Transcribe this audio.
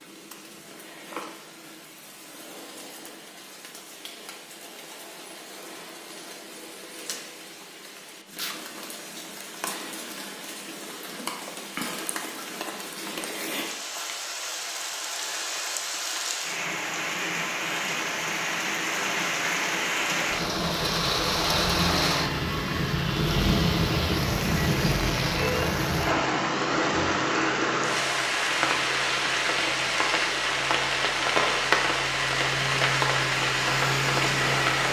(no speech)